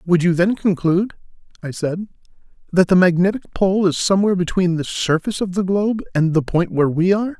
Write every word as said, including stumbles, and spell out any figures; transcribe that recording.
"Would you then conclude," I said, "that the magnetic pole is somewhere between the surface of the globe and the point where we are?"